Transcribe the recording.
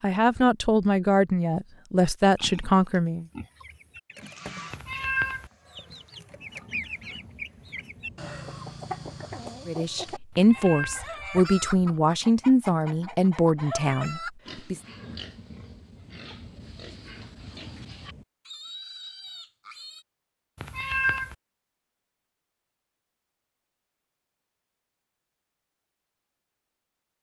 I have not told my garden yet, lest that should conquer me. British in force were between Washington's army and Bordentown.